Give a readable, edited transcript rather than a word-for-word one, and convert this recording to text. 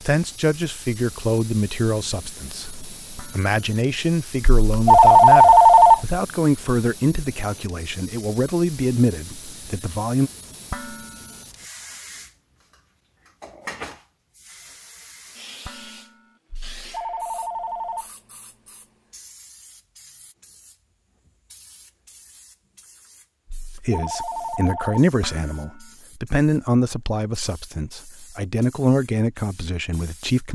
Sense judges figure clothed in material substance. Imagination, figure alone without matter. Without going further into the calculation, it will readily be admitted that the volume is, in the carnivorous animal, dependent on the supply of a substance, identical in organic composition with its chief